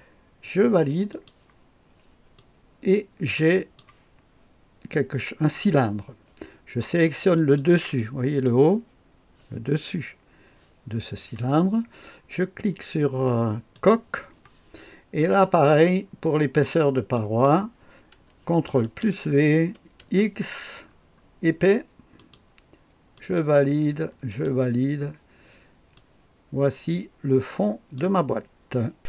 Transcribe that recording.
Je valide et j'ai un cylindre. Je sélectionne le dessus, vous voyez le haut, le dessus de ce cylindre. Je clique sur coque et là pareil pour l'épaisseur de paroi, CTRL plus V, X, épais, je valide, voici le fond de ma boîte.